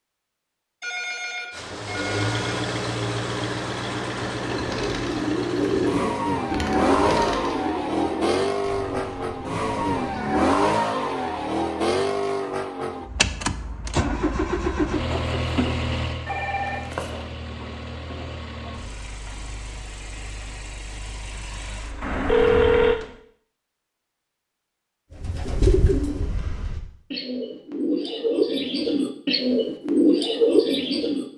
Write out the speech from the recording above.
(no speech)